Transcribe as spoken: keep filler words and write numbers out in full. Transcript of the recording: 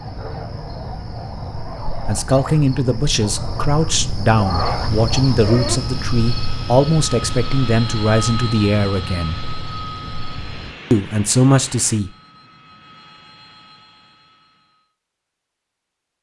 and skulking into the bushes, crouched down, watching the roots of the tree, almost expecting them to rise into the air again. And so much to see.